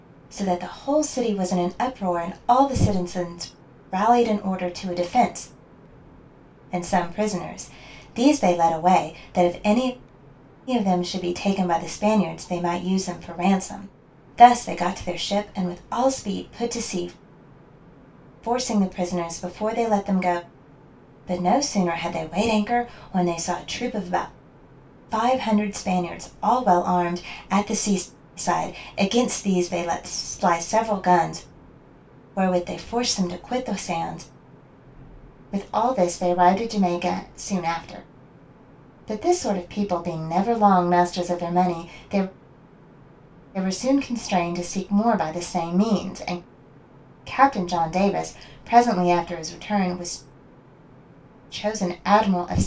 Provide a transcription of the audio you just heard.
so that the whole city was in an uproar and all the citizens rallied in order to a defense, and some prisoners. These they led away, that if any of them should be taken by the Spaniards, they might use them for ransom. Thus they got to their ship, and with all speed put to sea, forcing the prisoners before they let them go. But no sooner had they weighed anchor, when they saw a troop of about 500 Spaniards, all well armed, at the seaside. Against these they let fly several guns, wherewith they forced them to quit the sands. With all this they arrived at Jamaica soon after. But this sort of people being never long masters of their money, they were soon constrained to seek more by the same means, and Captain John Davis, presently after his return, was chosen Admiral of